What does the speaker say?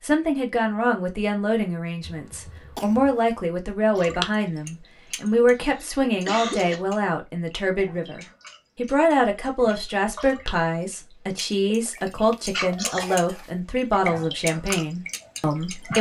Something had gone wrong with the unloading arrangements, or more likely with the railway behind them, and we were kept swinging all day well out in the turbid river. He brought out a couple of Strasbourg pies, a cheese, a cold chicken, a loaf, and 3 bottles of champagne.